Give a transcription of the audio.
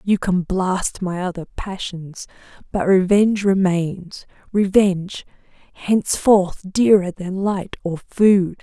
You can blast my other passions, but revenge remains, revenge, henceforth dearer than light or food.